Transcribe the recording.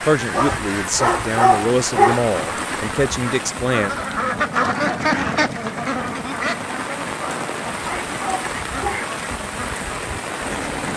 Sergeant Whitley had sunk down the lowest of them all, and catching Dick's glance,